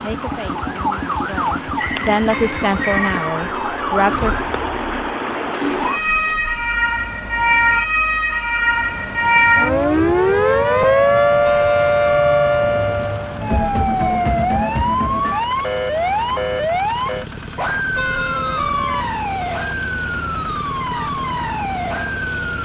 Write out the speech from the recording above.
Make a face and go. Then let it stand for an hour. Raptor.